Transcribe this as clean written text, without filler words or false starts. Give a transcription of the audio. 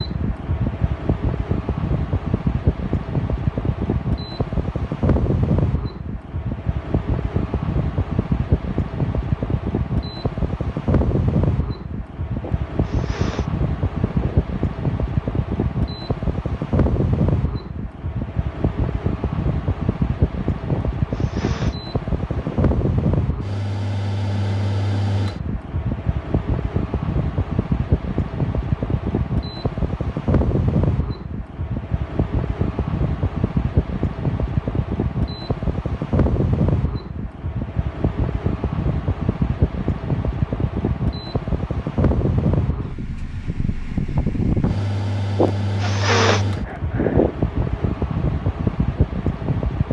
(no speech)